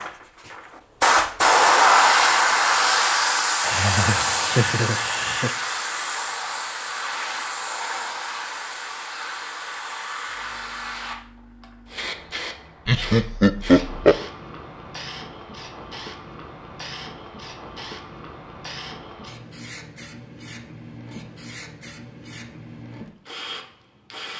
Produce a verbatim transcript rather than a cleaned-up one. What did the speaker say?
(no speech)